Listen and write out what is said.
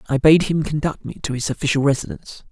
I bade him conduct me to his official residence.